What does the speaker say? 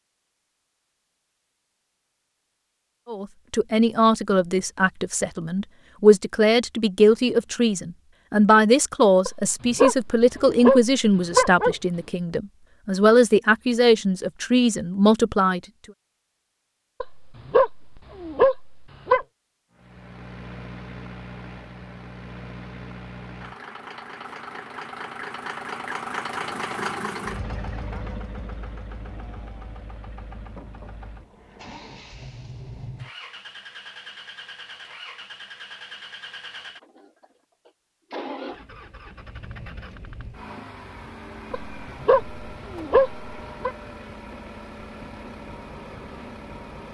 To any article of this Act of Settlement was declared to be guilty of treason, and by this clause a species of political inquisition was established in the kingdom, as well as the accusations of treason multiplied to